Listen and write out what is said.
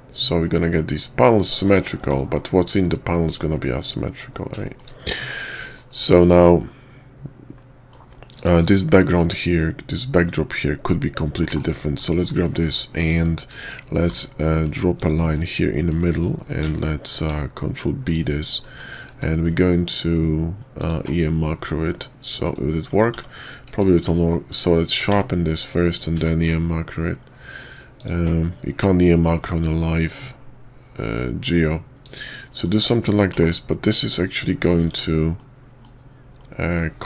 So we're gonna get these panels symmetrical, but what's in the panel is gonna be asymmetrical, right? So now this background here, this backdrop here could be completely different. So let's grab this and let's drop a line here in the middle, and let's Control B this, and we're going to EM macro it. So will it work? Probably it will work. So let's sharpen this first and then EM macro it. You can't EM macro on a live geo, so do something like this, but this is actually going to